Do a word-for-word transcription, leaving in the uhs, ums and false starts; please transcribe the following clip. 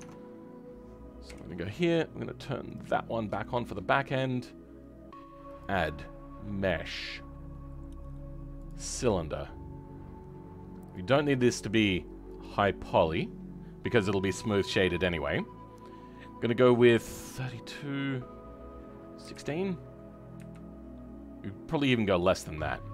So I'm going to go here. I'm going to turn that one back on for the back end. Add mesh. Cylinder. We don't need this to be high poly, because it'll be smooth shaded anyway. I'm going to go with thirty-two, sixteen. We'd probably even go less than that.